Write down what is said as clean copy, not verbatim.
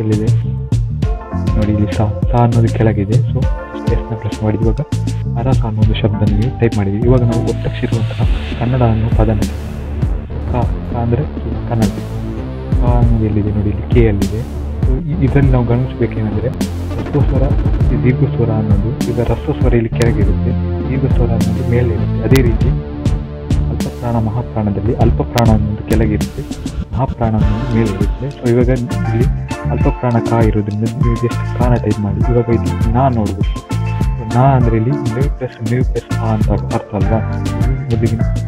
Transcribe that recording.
ಇಲ್ಲಿದೆ ನೋಡಿ, ಇಲ್ಲಿ ಸಾ ಅನ್ನೋದು ಕೆಳಗಿದೆ. ಸೊ ಸ್ಪೇಸ್ನ ಪ್ರೆಸ್ ಮಾಡಿದ ಇವಾಗ ಅರಸ ಅನ್ನೋದು ಶಬ್ದ ನೀವು ಟೈಪ್ ಮಾಡಿದ್ವಿ. ಇವಾಗ ನಾವು ಒತ್ತಕ್ಷಿರುವಂತಹ ಕನ್ನಡ ಅನ್ನೋ ಪದನ ಕ ಅಂದರೆ ಕನ್ನಡ. ಕ ಅನ್ನೋದು ಎಲ್ಲಿದೆ ನೋಡಿ, ಇಲ್ಲಿ ಕೆ ಅಲ್ಲಿದೆ. ಸೊ ಇದರಲ್ಲಿ ನಾವು ಗಮನಿಸಬೇಕೇನೆಂದರೆ ಹ್ರಸ್ವಸ್ವರ ದೀರ್ಘಸ್ವರ ಅನ್ನೋದು, ಈಗ ಹ್ರಸ್ವಸ್ವರ ಇಲ್ಲಿ ಕೆಳಗಿರುತ್ತೆ, ದೀರ್ಘಸ್ವರ ಅನ್ನೋದು ಮೇಲೆ ಇರುತ್ತೆ. ಅದೇ ರೀತಿ ಅಲ್ಪಪ್ರಾಣ ಮಹಾಪ್ರಾಣದಲ್ಲಿ ಅಲ್ಪಪ್ರಾಣ ಅನ್ನೋದು ಕೆಳಗಿರುತ್ತೆ, ಮಹಾಪ್ರಾಣ ಅನ್ನೋದು ಮೇಲೆ ಇರುತ್ತೆ. ಸೊ ಇವಾಗ ಇಲ್ಲಿ ಅಲ್ಪಪ್ರಾಣ ಕಾ ಇರೋದ್ರಿಂದ ನೀವು ಜಸ್ಟ್ ಕಾನ ಟೈಪ್ ಮಾಡಿ. ಇವಾಗ ಇಲ್ಲಿ ನಾ ನೋಡ್ಬೇಕು. ನಾ ಅಂದರೆ ಇಲ್ಲಿ ನ್ಯೂ ಪ್ಲಸ್ ಆ ಅಂತ ಅರ್ಥ ಅಲ್ವಾ. ಮೊದಲಿಗೆ